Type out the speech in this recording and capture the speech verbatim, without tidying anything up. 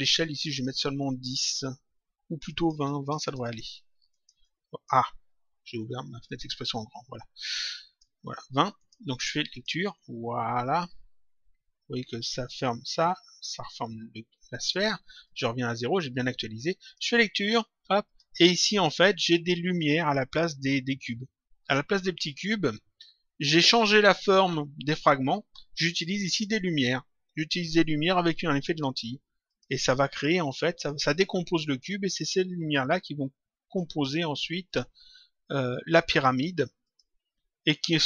L'échelle ici, je vais mettre seulement dix. Ou plutôt vingt. vingt, ça devrait aller. Ah, j'ai ouvert ma fenêtre d'expression en grand. Voilà. Voilà, vingt. Donc je fais lecture. Voilà. Vous voyez que ça ferme ça. Ça referme le, la sphère. Je reviens à zéro. J'ai bien actualisé. Je fais lecture. Hop. Et ici, en fait, j'ai des lumières à la place des, des cubes. À la place des petits cubes, j'ai changé la forme des fragments. J'utilise ici des lumières. J'utilise des lumières avec un effet de lentille. Et ça va créer, en fait, ça, ça décompose le cube, et c'est ces lumières-là qui vont composer ensuite euh, la pyramide, et qui